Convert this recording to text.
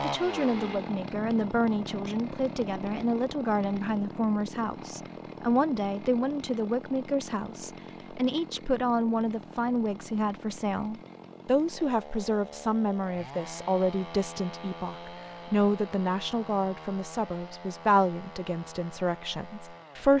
The children of the woodmaker and the Burney children played together in a little garden behind the former's house, and one day they went into the wigmaker's house, and each put on one of the fine wigs he had for sale. Those who have preserved some memory of this already distant epoch know that the National Guard from the suburbs was valiant against insurrections. First